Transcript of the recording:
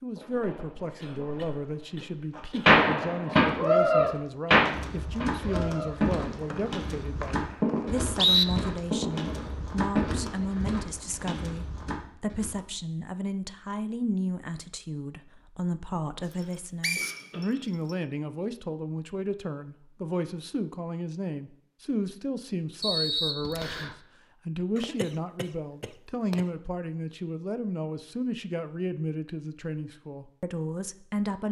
It was very perplexing to her lover that she should be piqued at Johnny's acquiescence in his right if June's feelings of love were deprecated by him. This subtle modulation marked a momentous discovery, the perception of an entirely new attitude on the part of a listener. On reaching the landing, a voice told him which way to turn, the voice of Sue calling his name. Sue still seemed sorry for her rashness, and to wish she had not rebelled, telling him at parting that she would let him know as soon as she got readmitted to the training school. Doors and up